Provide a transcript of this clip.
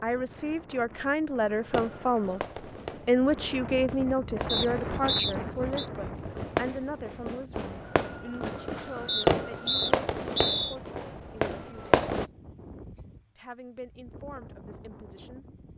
I received your kind letter from Falmouth, in which you gave me notice of your departure for Lisbon, and another from Lisbon, in which you told me that you were to leave Portugal in a few days. Having been informed of this imposition,